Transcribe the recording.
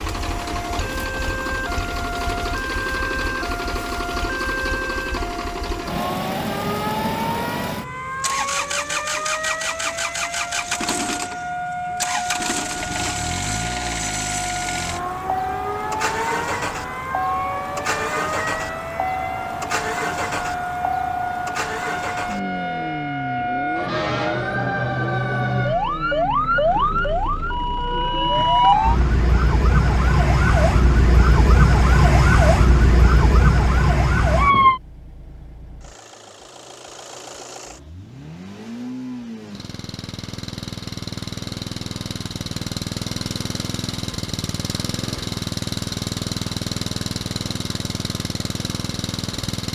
(no speech)